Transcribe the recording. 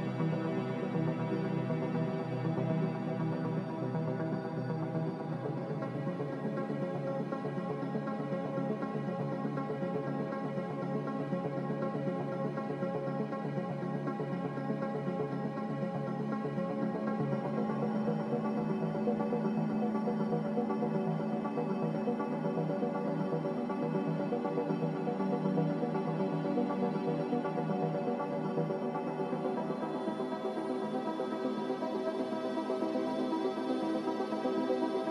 (no speech)